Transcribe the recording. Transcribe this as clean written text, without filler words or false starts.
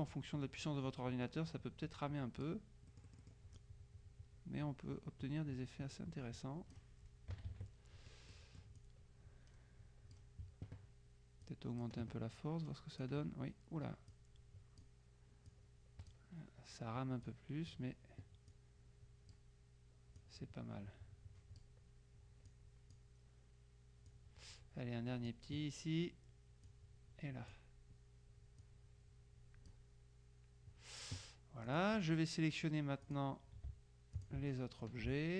En fonction de la puissance de votre ordinateur, ça peut peut-être ramer un peu. Mais on peut obtenir des effets assez intéressants. Peut-être augmenter un peu la force, voir ce que ça donne. Oui, oula. Ça rame un peu plus, mais c'est pas mal. Allez, un dernier petit ici. Et là. Voilà, je vais sélectionner maintenant les autres objets.